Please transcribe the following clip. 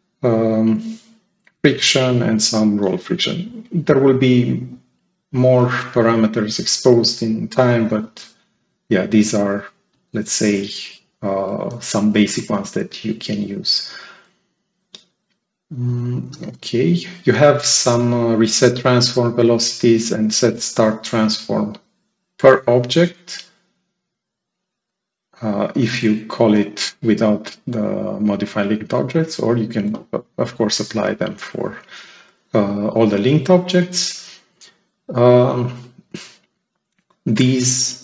friction and some roll friction. There will be more parameters exposed in time, but yeah, these are, let's say, some basic ones that you can use. Okay, you have some reset transform velocities and set start transform per object. If you call it without the modify linked objects, or you can, of course, apply them for all the linked objects. These